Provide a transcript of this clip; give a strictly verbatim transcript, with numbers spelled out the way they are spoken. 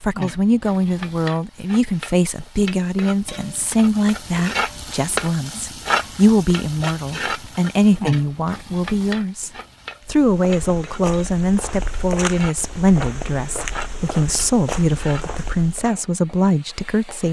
Freckles, when you go into the world, if you can face a big audience and sing like that just once, you will be immortal, and anything you want will be yours. Threw away his old clothes and then stepped forward in his splendid dress, looking so beautiful that the princess was obliged to curtsy.